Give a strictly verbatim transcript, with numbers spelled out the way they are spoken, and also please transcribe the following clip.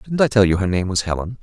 Didn't I tell you her name was Helen?